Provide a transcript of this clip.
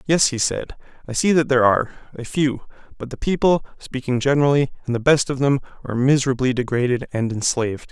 "Yes," he said, "I see that there are, a few, but the people, speaking generally, and the best of them, are miserably degraded and enslaved.